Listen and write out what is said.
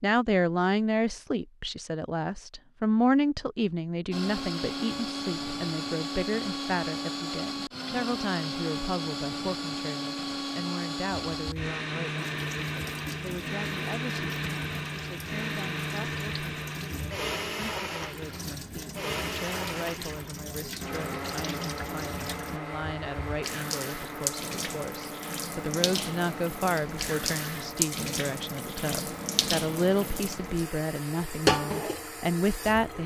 Now they are lying there asleep, she said at last. From morning till evening they do nothing but eat and sleep, and they grow bigger and fatter every day. Several times we were puzzled by forking trails, and were in doubt whether we were on the right one. They would drag me ever so far, which they turned down the fast trailing the rifle over my wrist stroke, I am inclined, and line at a right angle with the course of his horse. But the road did not go far before turning steep in the direction of the tub. Got a little piece of bee bread and nothing more, and with that they